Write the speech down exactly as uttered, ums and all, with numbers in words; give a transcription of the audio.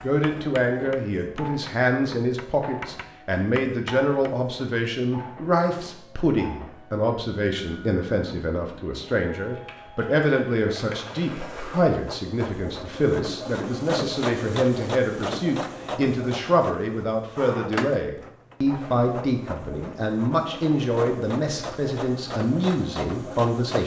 Goaded to anger, he had put his hands in his pockets and made the general observation, "Rife's pudding," an observation inoffensive enough to a stranger, but evidently of such deep private significance to Phyllis that it was necessary for him to head a pursuit into the shrubbery without further delay. E five D Company, and much enjoyed the mess president's amusing conversation.